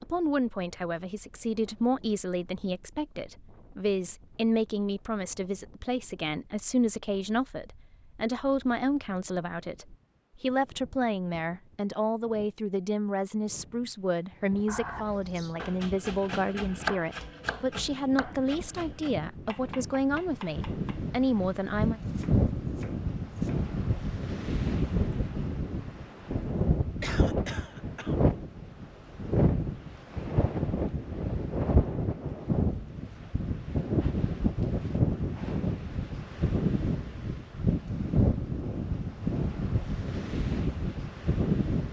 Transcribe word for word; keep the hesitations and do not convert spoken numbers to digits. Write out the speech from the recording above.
Upon one point, however, he succeeded more easily than he expected, viz., in making me promise to visit the place again as soon as occasion offered, and to hold my own counsel about it. He left her playing there, and all the way through the dim resinous spruce wood her music followed him like an invisible guardian spirit. But she had not the least idea of what was going on with me, any more than I might.